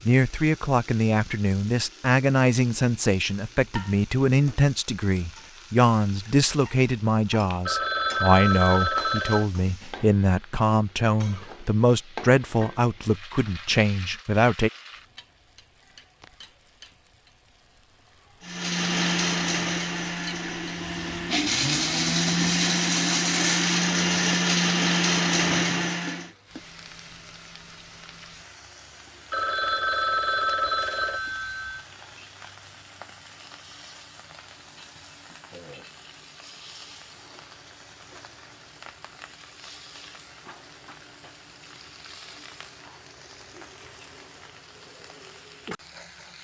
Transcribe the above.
Near 3 o'clock in the afternoon this agonizing sensation affected me to an intense degree. Yawns dislocated my jaws. "I know," he told me, in that calm tone the most dreadful outlook couldn't change without taking.